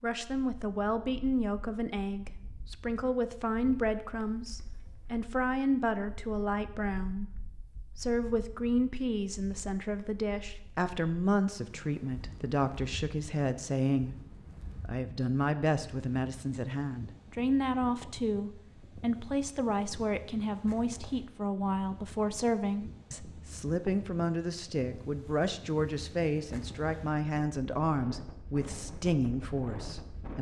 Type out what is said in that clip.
Rush them with the well-beaten yolk of an egg, sprinkle with fine breadcrumbs, and fry in butter to a light brown. Serve with green peas in the center of the dish. After months of treatment, the doctor shook his head, saying, "I have done my best with the medicines at hand." Drain that off too, and place the rice where it can have moist heat for a while before serving. Slipping from under the stick would brush George's face and strike my hands and arms with stinging force.